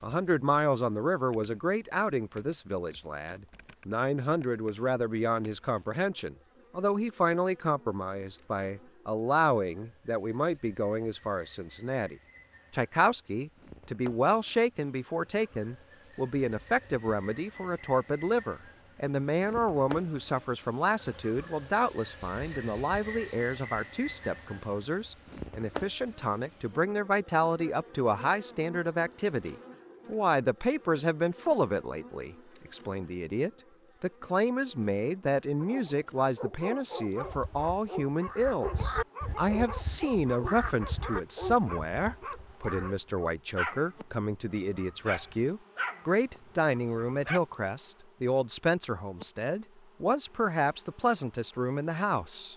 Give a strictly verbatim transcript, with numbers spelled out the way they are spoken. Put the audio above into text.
A hundred miles on the river was a great outing for this village lad. Nine hundred was rather beyond his comprehension, although he finally compromised by allowing that we might be going as far as Cincinnati. Tschaikowsky, to be well shaken before taken, will be an effective remedy for a torpid liver, and the man or woman who suffers from lassitude will doubtless find in the lively airs of our two-step composers an efficient tonic to bring their vitality up to a high standard of activity. "Why, the papers have been full of it lately," explained the Idiot. "The claim is made that in music lies the panacea for all human ills." "I have seen a reference to it somewhere," put in Mister Whitechoker, coming to the Idiot's rescue. Great dining room at Hillcrest, the old Spencer homestead, was perhaps the pleasantest room in the house.